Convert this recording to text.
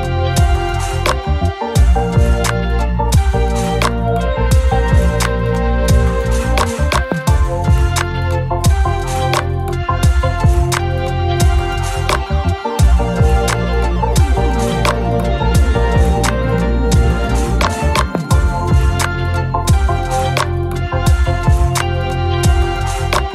(no speech)